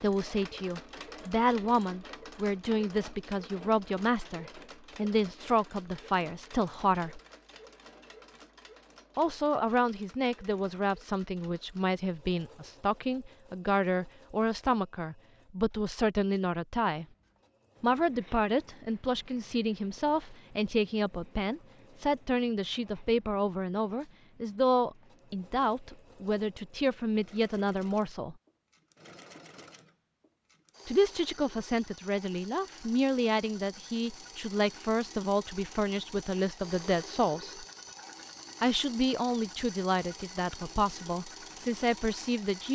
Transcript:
They will say to you, "Bad woman, we are doing this because you robbed your master," and then stroke up the fire still hotter. Also, around his neck there was wrapped something which might have been a stocking, a garter, or a stomacher, but was certainly not a tie. Mavra departed, and Plushkin, seating himself and taking up a pen, sat turning the sheet of paper over and over, as though in doubt whether to tear from it yet another morsel. To this Chichikov assented readily enough, merely adding that he should like first of all to be furnished with a list of the dead souls. "I should be only too delighted if that were possible, since I perceive that